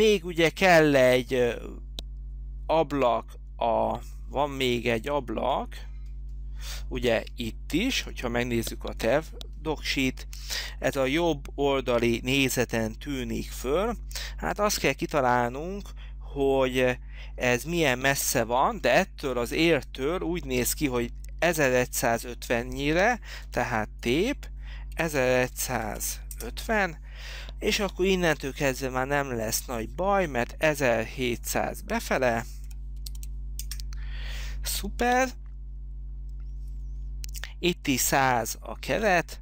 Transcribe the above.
Még ugye kell egy ablak, van még egy ablak, ugye itt is, hogyha megnézzük a Tab Docsheet, ez a jobb oldali nézeten tűnik föl. Hát azt kell kitalálnunk, hogy ez milyen messze van, de ettől az értől úgy néz ki, hogy 1150-nyire, tehát tép, 1150, és akkor innentől kezdve már nem lesz nagy baj, mert 1700 befele. Szuper. Itt is 100 a kelet.